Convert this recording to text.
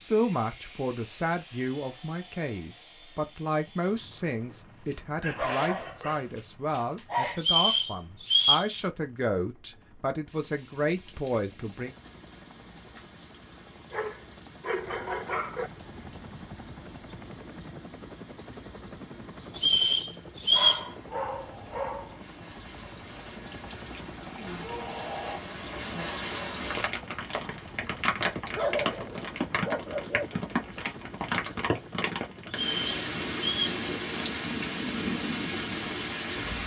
So much for the sad view of my case. But like most things, it had a bright side as well as a dark one. I shot a goat, but it was a great toil to bring